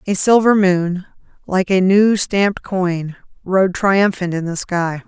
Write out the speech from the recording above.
A silver moon, like a new stamped coin, rode triumphant in the sky.